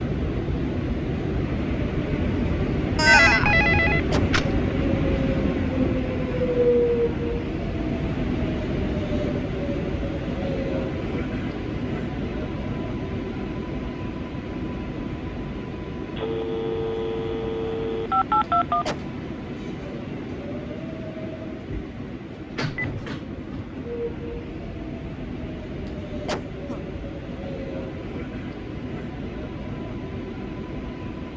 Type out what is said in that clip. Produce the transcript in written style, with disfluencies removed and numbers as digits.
(no speech)